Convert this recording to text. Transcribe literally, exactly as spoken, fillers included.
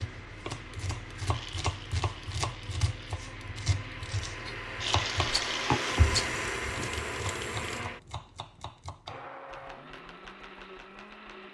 (no speech)